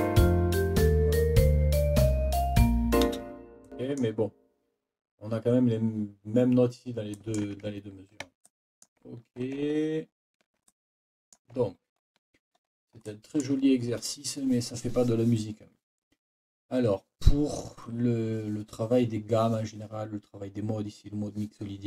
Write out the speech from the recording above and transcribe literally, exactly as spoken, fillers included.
Okay, mais bon, on a quand même les mêmes notes ici dans les deux, dans les deux mesures. Ok. Donc, c'est un très joli exercice, mais ça fait pas de la musique. Alors, pour le, le travail des gammes en général, le travail des modes, ici le mode mixolydian,